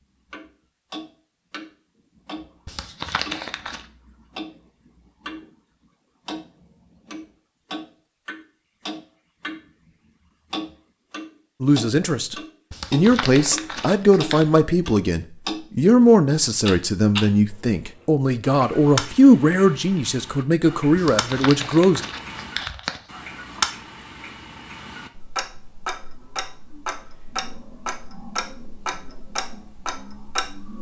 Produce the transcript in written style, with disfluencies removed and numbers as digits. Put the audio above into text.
Loses interest. In your place, I'd go to find my people again. You're more necessary to them than you think. Only God or a few rare geniuses could make a career out of it which grows.